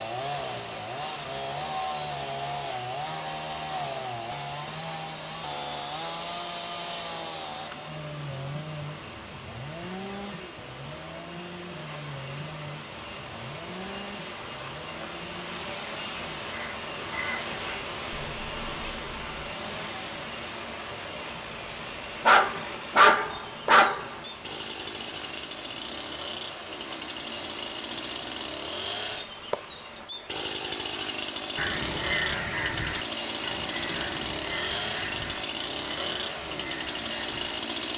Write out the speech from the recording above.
(no speech)